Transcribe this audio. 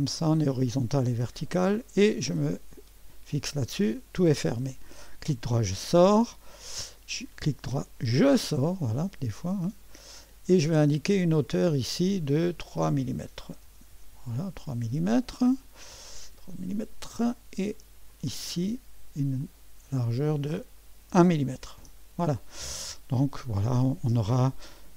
Comme ça, on est horizontal et vertical, et je me fixe là-dessus, tout est fermé. Clic droit, je sors, clic droit, je sors, voilà, des fois, hein, et je vais indiquer une hauteur ici de 3 mm. Voilà, 3 mm, et ici, une largeur de 1 mm. Voilà, donc voilà, on aura